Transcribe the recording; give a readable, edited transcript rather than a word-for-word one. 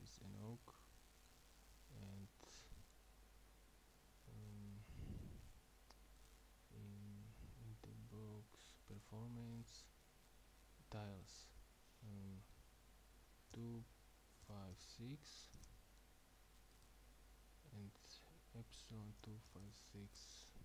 is an oak, and in the box performance tiles 2, 5, 6 and epsilon 2, 5, 6